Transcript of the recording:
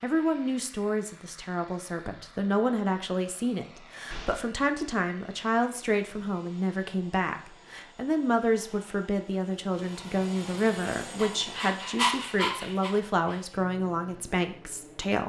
Everyone knew stories of this terrible serpent, though no one had actually seen it. But from time to time, a child strayed from home and never came back. And then mothers would forbid the other children to go near the river, which had juicy fruits and lovely flowers growing along its banks' tail.